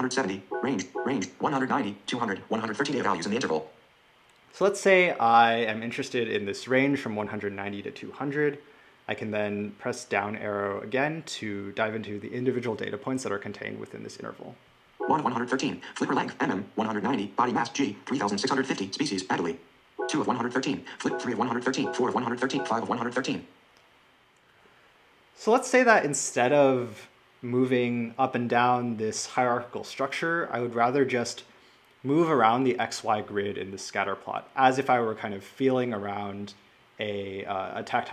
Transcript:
170, range, 190, 200, 113 data values in the interval. So let's say I am interested in this range from 190 to 200. I can then press down arrow again to dive into the individual data points that are contained within this interval. 113, flipper length, mm, 190, body mass, g, 3,650, species, Adderley. 2 of 113, flip 3 of 113, 4 of 113, 5 of 113. So let's say that instead of moving up and down this hierarchical structure, I would rather just move around the XY grid in the scatter plot, as if I were kind of feeling around a tactile